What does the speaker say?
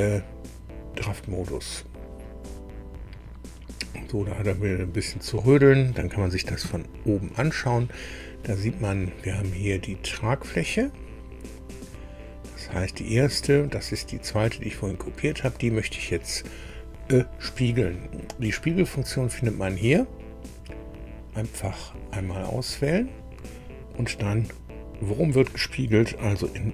Draft-Modus. So, da hat er mir ein bisschen zu rödeln. Dann kann man sich das von oben anschauen. Da sieht man, wir haben hier die Tragfläche. Das heißt, die erste, das ist die zweite, die ich vorhin kopiert habe, die möchte ich jetzt spiegeln. Die Spiegelfunktion findet man hier. Einfach einmal auswählen und dann, worum wird gespiegelt? Also in